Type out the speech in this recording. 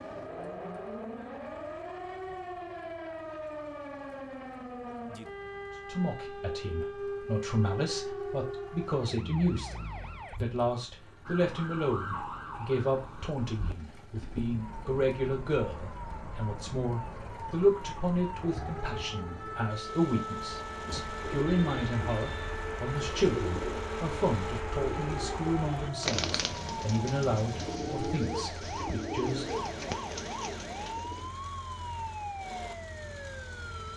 To mock at him, not from malice, but because it amused him. At last they left him alone and gave up taunting him with being a regular girl, and what's more, they looked upon it with compassion as a weakness. Pure in mind and heart, honest children are fond of talking in school among themselves, and even aloud of things, pictures,